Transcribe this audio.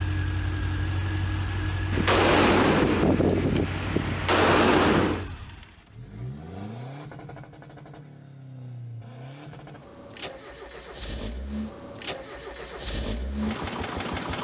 (no speech)